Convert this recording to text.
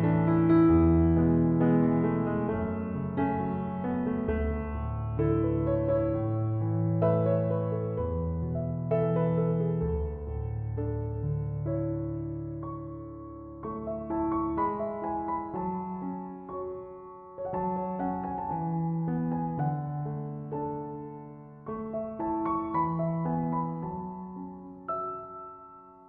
(no speech)